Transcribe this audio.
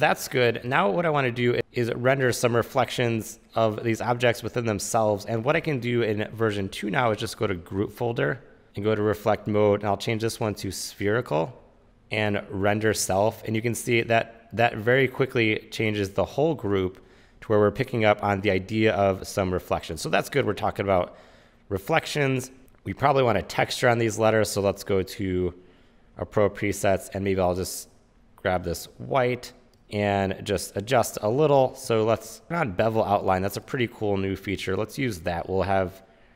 That's good. Now what I want to do is render some reflections of these objects within themselves. And what I can do in version 2 now is just go to group folder and go to reflect mode. And I'll change this one to spherical and render self. And you can see that very quickly changes the whole group to where we're picking up on the idea of some reflections. So that's good. We're talking about reflections. We probably want a texture on these letters. So let's go to our Pro presets and maybe I'll just grab this white and just adjust a little. So let's not bevel outline. That's a pretty cool new feature. Let's use that. We'll have